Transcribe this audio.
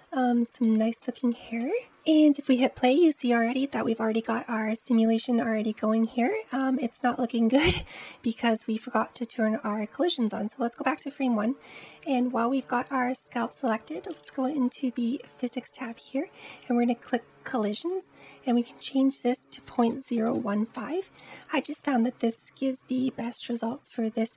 some nice looking hair. And if we hit play, you see already that we've already got our simulation already going here. It's not looking good because we forgot to turn our collisions on. So let's go back to frame 1. And while we've got our scalp selected, let's go into the physics tab here, and we're going to click collisions, and we can change this to 0.015. I just found that this gives the best results for this